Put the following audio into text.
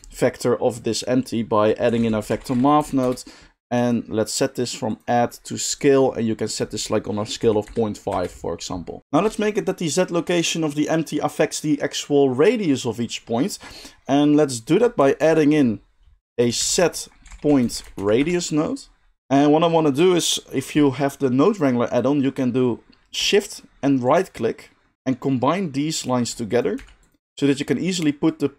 vector of this empty by adding in a vector math node. And let's set this from add to scale, and you can set this like on a scale of 0.5, for example. Now let's make it that the Z location of the empty affects the actual radius of each point. And let's do that by adding in a set point radius node. And what I want to do is, if you have the Node Wrangler add-on, you can do Shift and right click and combine these lines together so that you can easily put the